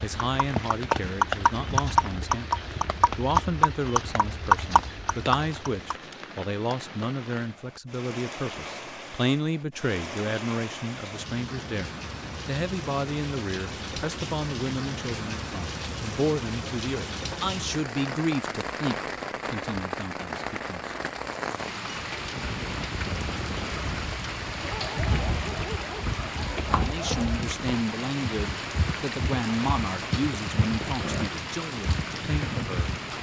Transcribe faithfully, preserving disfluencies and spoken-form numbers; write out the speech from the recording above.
His high and haughty carriage was not lost on the scamp, who often bent their looks on his person, with eyes which, while they lost none of their inflexibility of purpose, plainly betrayed their admiration of the stranger's daring. The heavy body in the rear pressed upon the women and children in front, and bore them to the earth. "I should be grieved to think," continued Duncan, speaking. "I should understand the language that the Grand Monarch uses when he talks to his children." Think of her,